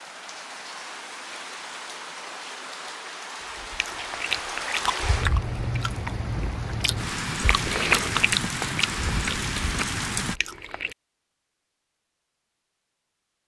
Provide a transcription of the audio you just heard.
(no speech)